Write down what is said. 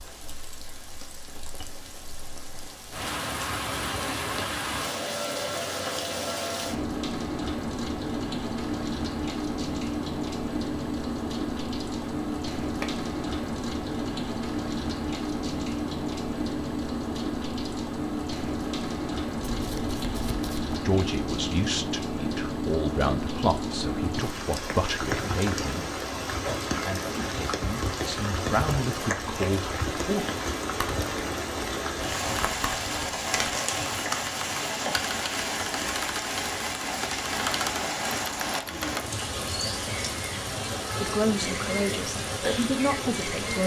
Georgie was used to eat all round the cloth, so he took what Buttergrip gave him, and ate him some brown liquid called porter. He had grown so courageous that he did not hesitate to